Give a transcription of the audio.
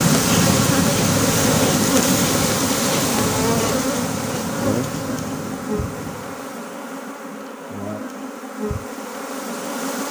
(no speech)